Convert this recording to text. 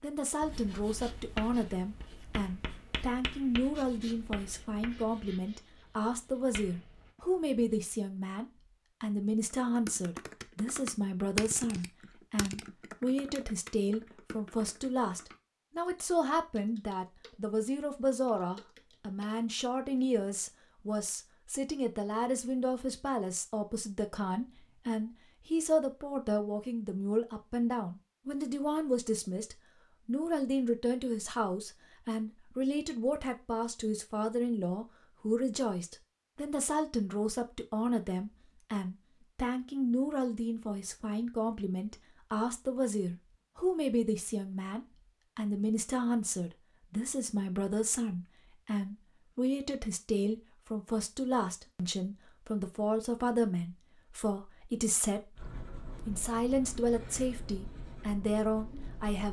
Then the Sultan rose up to honor them and, thanking Nur al-Din for his fine compliment, asked the Wazir, "Who may be this young man?" And the minister answered, "This is my brother's son," and related his tale from first to last. Now it so happened that the Wazir of Basora, a man short in years, was sitting at the lattice window of his palace opposite the Khan, and he saw the porter walking the mule up and down. When the Diwan was dismissed, Nur al-Din returned to his house and related what had passed to his father-in-law, who rejoiced. Then the Sultan rose up to honor them and, thanking Nur al-Din for his fine compliment, asked the Wazir, "Who may be this young man?" And the minister answered, "This is my brother's son," and related his tale from first to last, from the faults of other men. For it is said, "In silence dwelleth safety, and thereon I have